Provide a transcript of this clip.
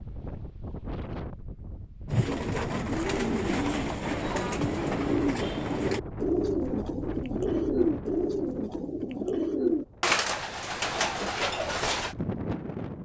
(no speech)